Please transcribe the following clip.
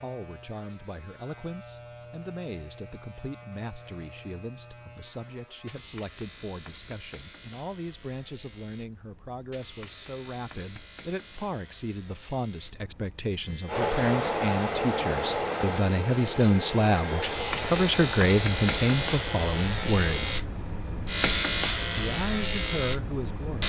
All were charmed by her eloquence and amazed at the complete mastery she evinced of the subject she had selected for discussion. In all these branches of learning, her progress was so rapid that it far exceeded the fondest expectations of her parents and teachers. Built on a heavy stone slab which covers her grave and contains the following words: "The eyes of her who is born